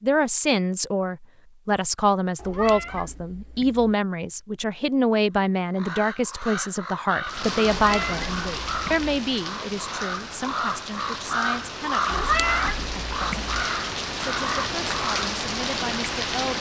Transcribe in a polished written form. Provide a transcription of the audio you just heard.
There are sins, or let us call them as the world calls them, evil memories, which are hidden away by man in the darkest places of the heart, but they abide there and wait. There may be, it is true, some questions which science cannot answer at present, such as the first problem submitted by Mr. L.